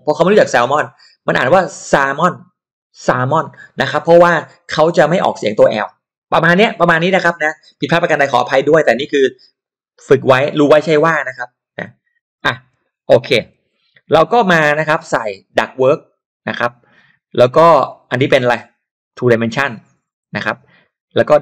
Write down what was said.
เพราะเขาไม่รู้จักแซลมอนมันอ่านว่าซามอนนะครับเพราะว่าเขาจะไม่ออกเสียงตัว L ประมาณนี้นะครับนะผิดพลาดประการใดขออภัยด้วยแต่นี่คือฝึกไว้รู้ไว้ใช่ว่านะครับนะโอเคเราก็มานะครับใส่ duct work นะครับแล้วก็อันนี้เป็นอะไร 2 dimension นะครับแล้วก็